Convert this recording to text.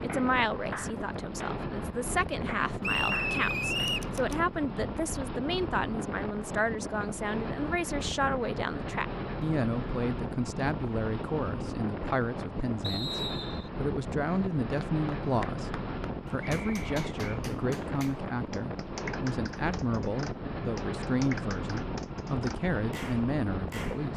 It's a mile race, he thought to himself, and the second half mile counts. So it happened that this was the main thought in his mind when the starter's gong sounded and the racers shot away down the track. Piano played the constabulary chorus in The Pirates of Penzance, but it was drowned in the deafening applause. For every gesture of the great comic actor was an admirable, though restrained version, of the carriage and manner of the police.